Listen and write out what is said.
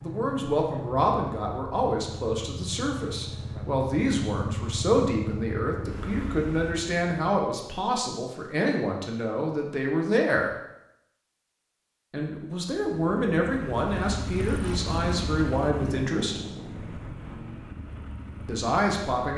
The worms Welcome Robin got were always close to the surface, while these worms were so deep in the earth that Peter couldn't understand how it was possible for anyone to know that they were there. "And was there a worm in every one?" asked Peter, his eyes very wide with interest. His eyes popping